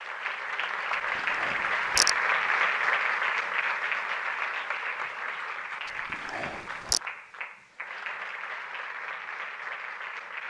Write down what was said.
(no speech)